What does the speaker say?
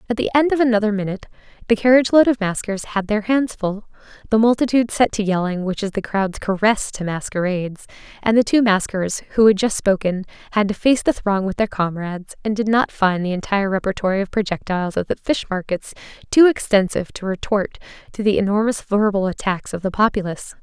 At the end of another minute, the carriage-load of maskers had their hands full. The multitude set to yelling, which is the crowd's caress to masquerades, and the two maskers, who had just spoken, had to face the throng with their comrades, and did not find the entire repertory of projectiles of the fish markets too extensive to retort to the enormous verbal attacks of the populace.